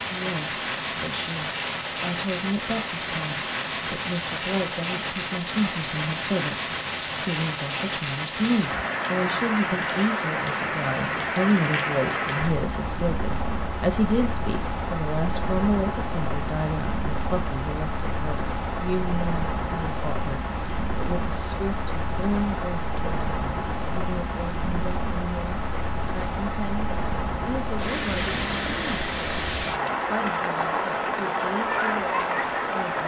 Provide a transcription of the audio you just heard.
"Yes," said she, "I told him at breakfast time, but Mr. Blake doesn't take much interest in his servants. He leaves all such matters to me." Oh, I should have been infinitely surprised if any other voice than his had spoken. As he did speak, for the last grumble of the fender died out and Sluffy directed her he faltered, but with a swift and knowing glance at me "You don't want me back any more, Captain Penny? And it's a wonder I didn't scream!" Biting her hand tight, he again stole a glance at the stranger.